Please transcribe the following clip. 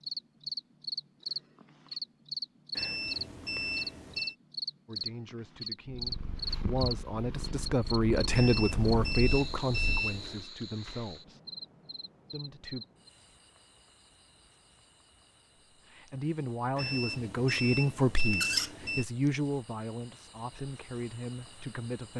More dangerous to the king was, on its discovery, attended with more fatal consequences to themselves. And even while he was negotiating for peace, his usual violence often carried him to commit offenses.